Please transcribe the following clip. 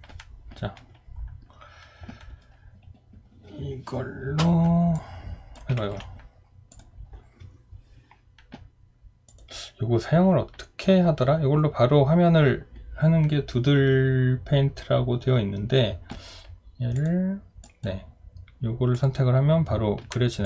자, 이걸로 이거 사용을 어떻게 하더라? 이걸로 바로 화면을 하는 게 두들 페인트라고 되어 있는데, 얘를 이거를 선택을 하면 바로 그려지는